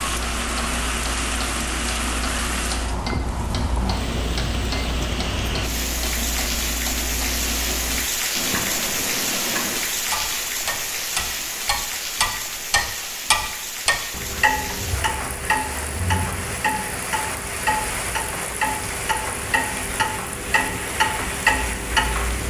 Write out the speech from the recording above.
(no speech)